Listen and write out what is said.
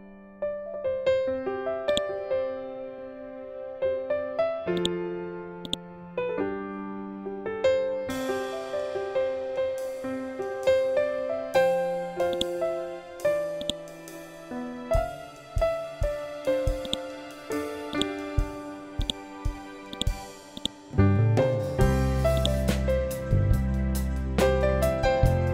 (no speech)